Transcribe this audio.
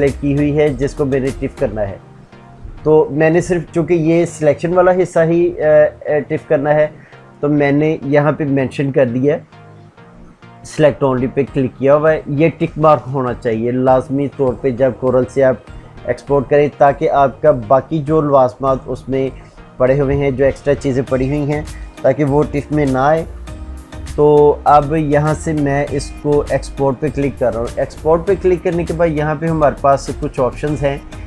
की हुई है जिसको मैंने टिफ करना है। तो मैंने सिर्फ चूँकि ये सिलेक्शन वाला हिस्सा ही टिफ करना है तो मैंने यहाँ पे मेंशन कर दिया, सिलेक्ट ओनली पे क्लिक किया हुआ है। ये टिक मार्क होना चाहिए लाजमी तौर पे जब कोरल से आप एक्सपोर्ट करें, ताकि आपका बाकी जो लवाज़मात उसमें पड़े हुए हैं, जो एक्स्ट्रा चीज़ें पड़ी हुई हैं, ताकि वो टिफ में ना आए। तो अब यहाँ से मैं इसको एक्सपोर्ट पे क्लिक कर रहा हूँ। एक्सपोर्ट पे क्लिक करने के बाद यहाँ पे हमारे पास कुछ ऑप्शंस हैं।